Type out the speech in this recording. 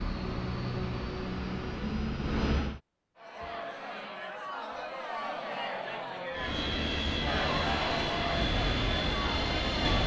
(no speech)